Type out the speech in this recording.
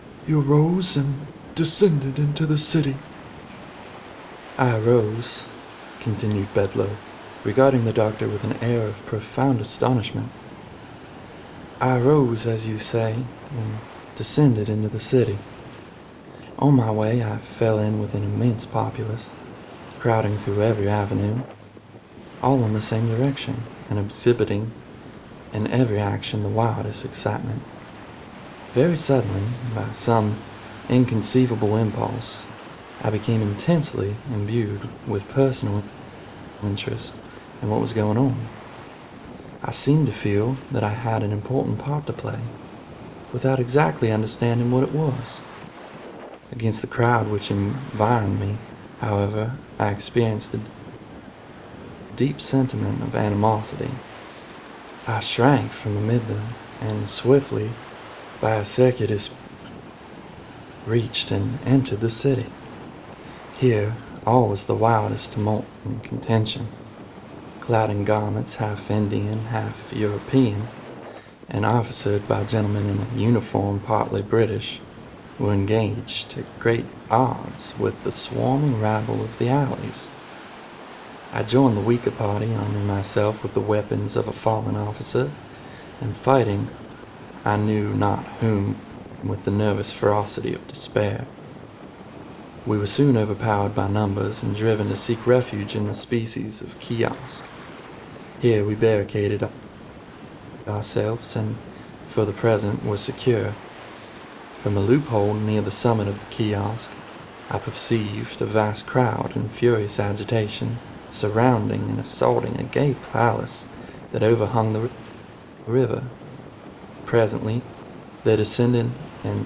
You rose and descended into the city. I arose, continued Bedloe, regarding the doctor with an air of profound astonishment. I arose, as you say, and descended into the city. On my way, I fell in with an immense populace, crowding through every avenue, all in the same direction, and exhibiting in every action the wildest excitement. Very suddenly, by some inconceivable impulse, I became intensely imbued with personal interest in what was going on. I seemed to feel that I had an important part to play, without exactly understanding what it was. Against the crowd which environed me, however, I experienced a deep sentiment of animosity. I shrank from amid them, and swiftly, by a circuitous, reached and entered the city. Here all was the wildest tumult and contention. Clad in garments half Indian, half European, and officered by gentlemen in a uniform partly British, were engaged at great odds with the swarming rabble of the alleys. I joined the weaker party, arming myself with the weapons of a fallen officer, and fighting I knew not whom with the nervous ferocity of despair. We were soon overpowered by numbers and driven to seek refuge in a species of kiosk. Here we barricaded ourselves and for the present were secure. From a loophole near the summit of the kiosk I perceived a vast crowd in furious agitation, surrounding and assaulting a gay palace that overhung the river. Presently there descended and